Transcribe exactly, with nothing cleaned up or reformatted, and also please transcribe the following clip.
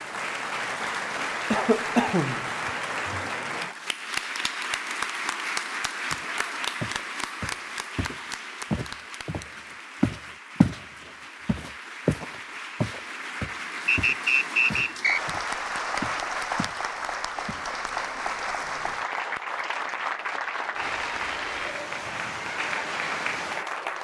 (no speech)